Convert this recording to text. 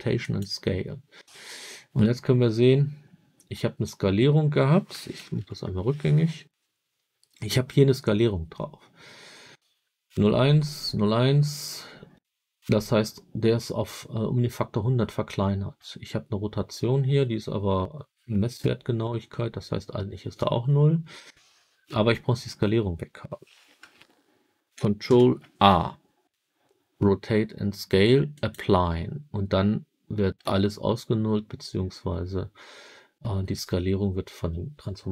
Rotation and Scale. Und jetzt können wir sehen, ich habe eine Skalierung gehabt. Ich mache das einmal rückgängig. Ich habe hier eine Skalierung drauf. 0,1, 0,1. Das heißt, der ist auf um den Faktor 100 verkleinert. Ich habe eine Rotation hier, die ist aber Messwertgenauigkeit. Das heißt, eigentlich ist da auch 0. Aber ich brauche die Skalierung weghaben. Control A. Rotate and Scale, Apply. Und dann wird alles ausgenullt, beziehungsweise die Skalierung wird von dem Transformator